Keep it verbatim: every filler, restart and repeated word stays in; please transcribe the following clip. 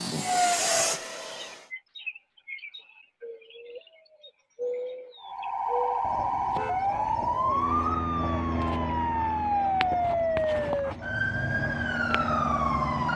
(no speech)